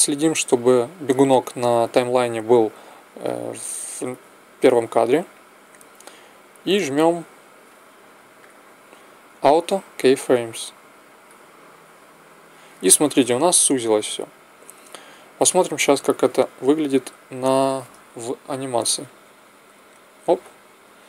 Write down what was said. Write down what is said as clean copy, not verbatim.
Следим, чтобы бегунок на таймлайне был в первом кадре. И жмем Auto Keyframes. И смотрите, у нас сузилось все. Посмотрим сейчас, как это выглядит в анимации. Оп.